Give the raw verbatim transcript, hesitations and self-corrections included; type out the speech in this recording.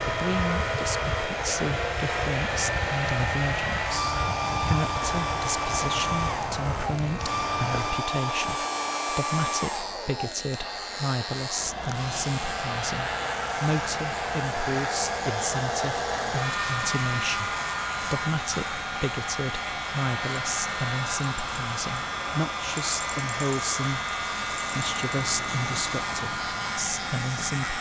between discrepancy, difference and divergence, character, disposition, temperament and reputation, dogmatic, bigoted, libellous and unsympathising, motive, impulse, incentive and intimation, dogmatic, bigoted, libellous and unsympathising, noxious, unwholesome, mischievous and destructive, and unsympathetic.